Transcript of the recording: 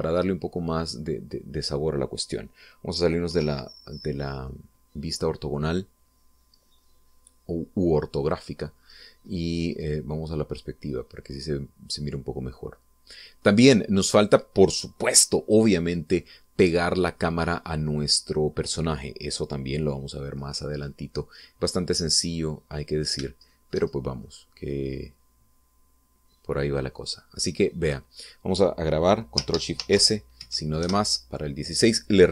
para darle un poco más de sabor a la cuestión. Vamos a salirnos de la vista ortogonal u ortográfica y vamos a la perspectiva para que sí se mire un poco mejor. También nos falta, por supuesto, obviamente, pegar la cámara a nuestro personaje. Eso también lo vamos a ver más adelantito. Bastante sencillo, hay que decir, pero pues vamos, que por ahí va la cosa. Así que vea, vamos a grabar, Control Shift S, signo de más para el 16.